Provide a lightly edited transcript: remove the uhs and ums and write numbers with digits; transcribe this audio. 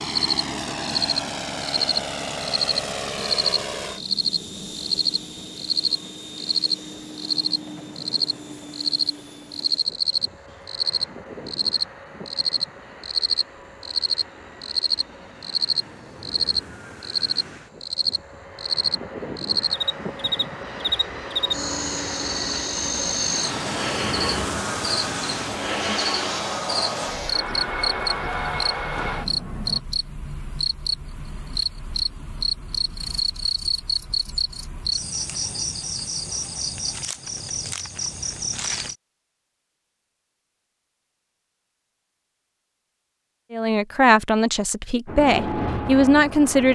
Sailing a craft on the Chesapeake Bay. He was not considered